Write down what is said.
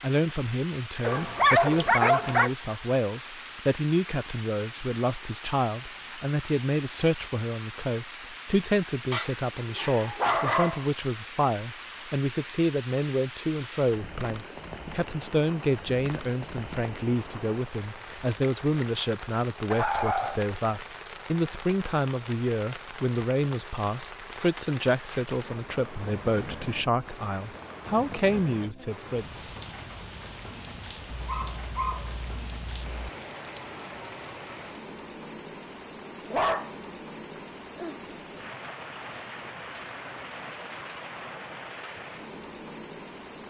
I learned from him, in turn, that he was bound for New South Wales, that he knew Captain Rhodes, who had lost his child, and that he had made a search for her on the coast. 2 tents had been set up on the shore, in front of which was a fire, and we could see that men went to and fro with planks. Captain Stone gave Jane, Ernest, and Frank leave to go with him, as there was room in the ship now that the Wests were to stay with us. In the springtime of the year, when the rain was past, Fritz and Jack set off on a trip in their boat to Shark Isle. "How came you?" said Fritz.